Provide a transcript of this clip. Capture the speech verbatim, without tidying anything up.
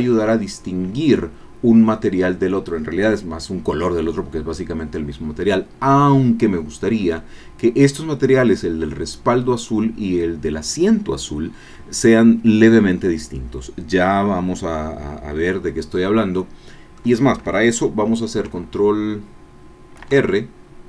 ayudar a distinguir un material del otro. En realidad es más un color del otro porque es básicamente el mismo material, aunque me gustaría que estos materiales, el del respaldo azul y el del asiento azul, sean levemente distintos. Ya vamos a, a ver de qué estoy hablando, y es más, para eso vamos a hacer control R